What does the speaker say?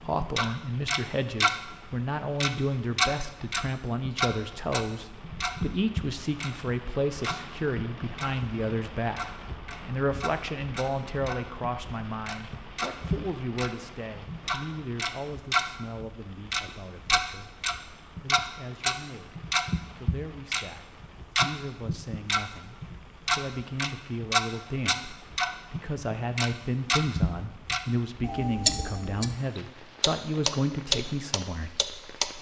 Hawthorne and Mr. Hedges were not only doing their best to trample on each other's toes, but each was seeking for a place of security behind the other's back. And the reflection involuntarily crossed my mind. What fools we were to stay. To me, there's always the smell of the meat about it, Victor. But it's as you're made. So there we sat, neither of us saying nothing, till I began to feel a little damp, because I had my thin things on, and it was beginning to come down heavy. Thought you was going to take me somewhere.